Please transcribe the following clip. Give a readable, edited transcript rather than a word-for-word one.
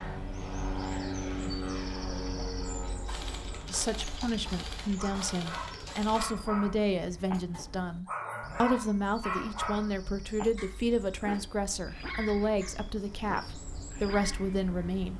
Such punishment condemns him, and also for Medea is vengeance done. Out of the mouth of each one there protruded the feet of a transgressor, and the legs up to the calf, the rest within remained.